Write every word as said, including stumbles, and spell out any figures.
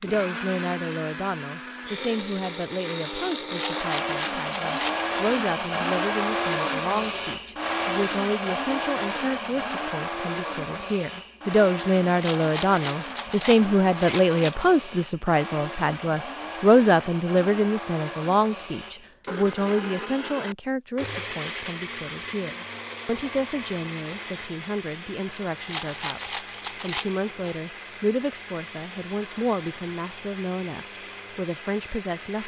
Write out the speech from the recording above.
Bedos, Leonardo Loredano, the same who had but lately opposed the surprise baptizing, rose up and delivered in the Senate a long speech, of which only the essential and characteristic points can be quoted here. Bedos, Leonardo Loredano, the same who had but lately opposed the surprisal of Padua, rose up and delivered in the Senate a long speech, of which only the essential and characteristic points can be quoted here. twenty-fifth of January, fifteen hundred, the insurrection broke out, and two months later, Ludovic Sforza had once more become master of Milaness, where the French possessed nothing